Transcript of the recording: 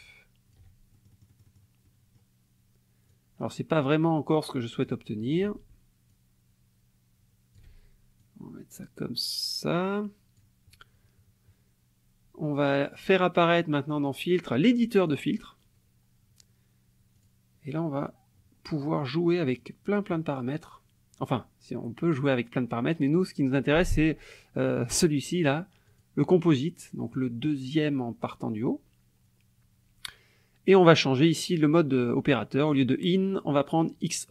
Alors c'est pas vraiment encore ce que je souhaite obtenir. On va mettre ça comme ça. On va faire apparaître maintenant dans Filtre l'éditeur de filtres. Et là on va pouvoir jouer avec plein de paramètres. Enfin, si on peut jouer avec plein de paramètres, mais nous ce qui nous intéresse c'est celui-ci là, le composite, donc le deuxième en partant du haut. Et on va changer ici le mode opérateur. Au lieu de in, on va prendre x